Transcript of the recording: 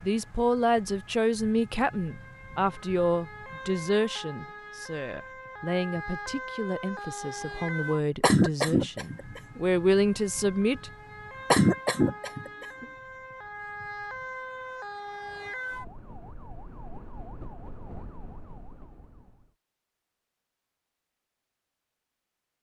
These poor lads have chosen me captain after your desertion, sir. Laying a particular emphasis upon the word desertion. We're willing to submit.